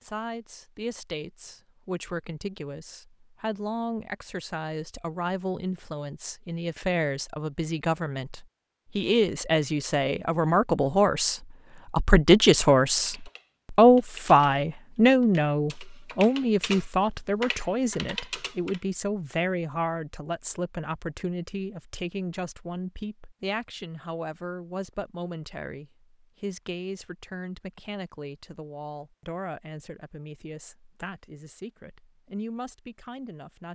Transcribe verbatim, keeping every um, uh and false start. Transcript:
Besides, the estates, which were contiguous, had long exercised a rival influence in the affairs of a busy government. He is, as you say, a remarkable horse. A prodigious horse. Oh, fie. No, no. Only if you thought there were toys in it, it would be so very hard to let slip an opportunity of taking just one peep. The action, however, was but momentary. His gaze returned mechanically to the wall. Dora, answered Epimetheus, that is a secret, and you must be kind enough not